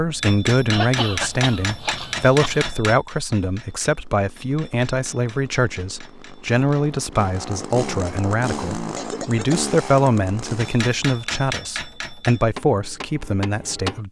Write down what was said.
in good and regular standing, fellowship throughout Christendom except by a few anti-slavery churches, generally despised as ultra and radical, reduce their fellow men to the condition of chattels, and by force keep them in that state of